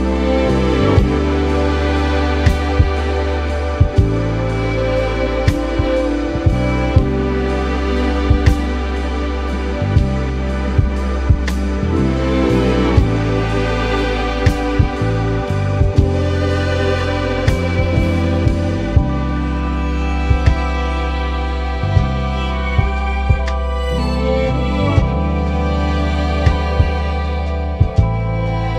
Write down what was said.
(no speech)